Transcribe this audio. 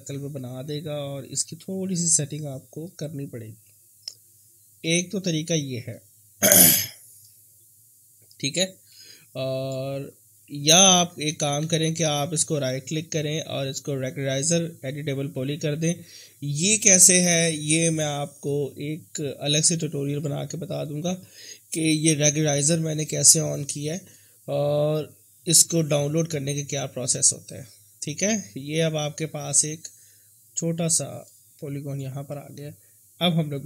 शक्ल में बना देगा और इसकी थोड़ी सी सेटिंग आपको करनी पड़ेगी। एक तो तरीका ये है ठीक है। और या आप एक काम करें कि आप इसको राइट क्लिक करें और इसको रेकग्नाइजर एडिटेबल पॉली कर दें। ये कैसे है ये मैं आपको एक अलग से ट्यूटोरियल बना के बता दूंगा कि ये रेकग्नाइजर मैंने कैसे ऑन किया है और इसको डाउनलोड करने के क्या प्रोसेस होते हैं। ठीक है, ये अब आपके पास एक छोटा सा पॉलीगॉन यहाँ पर आ गया। अब हम लोग